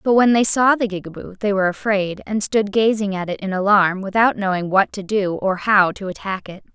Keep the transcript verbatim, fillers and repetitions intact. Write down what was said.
But when they saw the Gigaboo, they were afraid and stood gazing at it in alarm without knowing what to do or how to attack it.